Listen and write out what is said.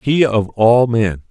he of all men.